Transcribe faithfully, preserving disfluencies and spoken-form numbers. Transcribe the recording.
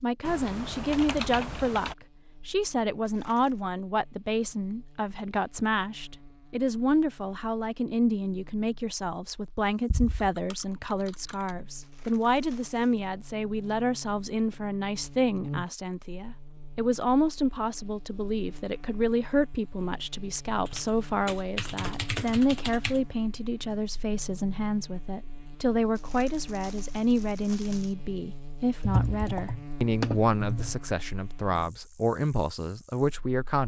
My cousin, she give me the jug for luck. She said it was an odd one what the basin of had got smashed. It is wonderful how like an Indian you can make yourselves with blankets and feathers and colored scarves." "Then why did the Psammead say we'd let ourselves in for a nice thing?" asked Anthea. It was almost impossible to believe that it could really hurt people much to be scalped so far away as that. Then they carefully painted each other's faces and hands with it, till they were quite as red as any red Indian need be, if not redder. Meaning one of the succession of throbs, or impulses, of which we are conscious.